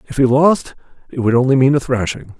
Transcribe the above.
If he lost, it would only mean a thrashing.